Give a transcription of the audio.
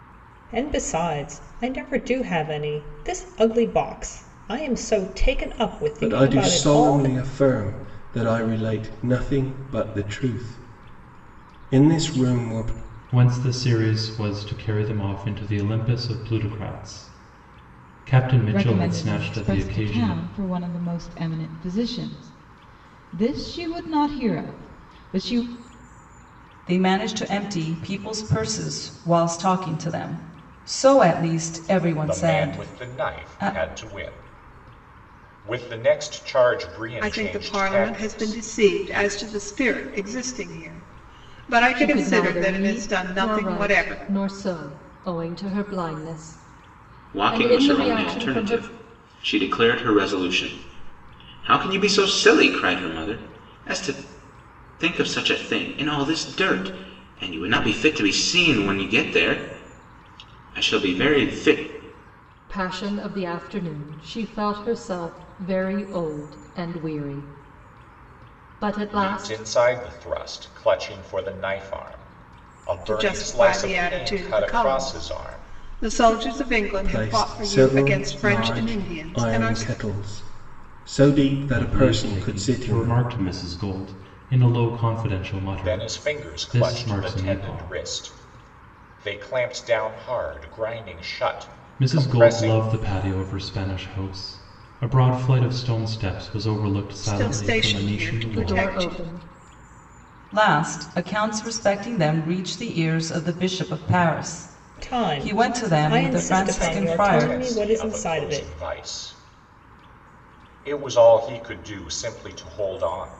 And besides, I never do have any. This ugly box, I am so taken up with thinking about it all. But I do solemnly affirm that I relate nothing but the truth. In this room were... Whence the series was to carry them off into the Olympus of plutocrats. Captain Mitchell had snatched at the occasion for one of the most eminent physicians. This she would not hear of, but they managed to empty people's purses whilst talking to them. So at least everyone said. The man with the knife had to win. With the next charge, Brian I think the Parliament has been deceived as to the spirit existing here. But I consider that it has done nothing whatever. Nor so, owing to her blindness. Walking was her only alternative. She declared her resolution. "How can you be so silly," cried her mother, "as to think of such a thing in all this dirt? And you would not be fit to be seen when you get there." "I shall be very fit." Passion of the afternoon, she felt herself very old and weary. But at last, inside the thrust, clutching for the knife arm, a burning slice of paint cut across his arm. The soldiers of England have fought for you against French and Indians, and are kettles, so deep that a person could sit in, remarked Mrs. Gold in a low, confidential mutter. Then his fingers clutched the tendoned wrist. They clamped down hard, grinding shut. Mrs. Gold loved the patio of her Spanish house. A broad flight of stone steps was overlooked silently from a niche in the wall. The door opened. Last, accounts respecting them reached the ears of the Bishop of Paris. He went to them with the Franciscan friar. Telling me what is inside of it. It was all he could do, simply to hold on.